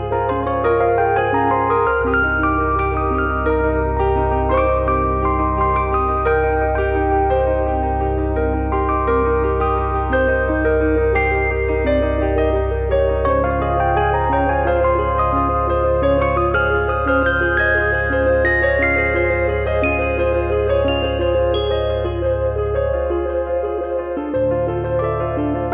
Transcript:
(no speech)